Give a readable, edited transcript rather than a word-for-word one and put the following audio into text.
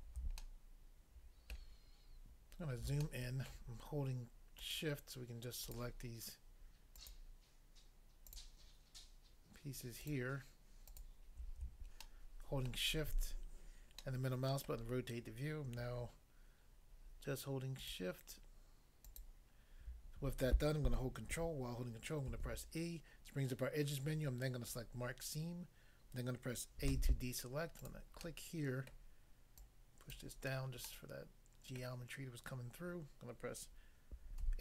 I'm going to zoom in. I'm holding shift so we can just select these pieces here. Holding shift and the middle mouse button to rotate the view. Now just holding shift. With that done, I'm going to hold control. While holding control, I'm going to press E. This brings up our edges menu. I'm then going to select mark seam. Then I'm going to press A to deselect. I'm going to click here, push this down just for that geometry that was coming through. I'm going to press